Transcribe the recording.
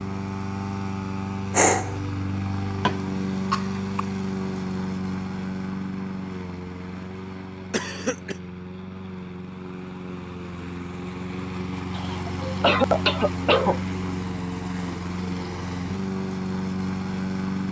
(no speech)